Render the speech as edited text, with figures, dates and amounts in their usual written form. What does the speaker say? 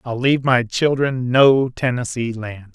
I'll leave my children no Tennessee land.